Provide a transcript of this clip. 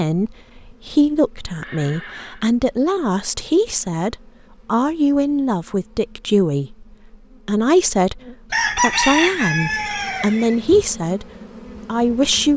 then he looked at me, and at last he said, 'Are you in love with Dick Dewy?' And I said, 'Perhaps I am.' And then he said, 'I wish you